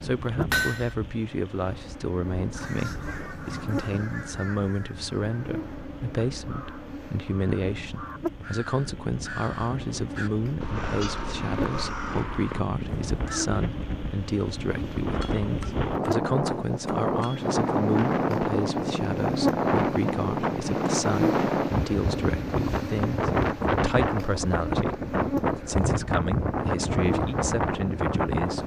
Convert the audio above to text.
So perhaps whatever beauty of life still remains to me is contained in some moment of surrender, abasement, and humiliation. As a consequence, our art is of the moon and plays with shadows, while Greek art is of the sun and deals directly with things. As a consequence, our art is of the moon and plays with shadows, while Greek art is of the sun and deals directly with things. A Titan personality. Since his coming, the history of each separate individual is,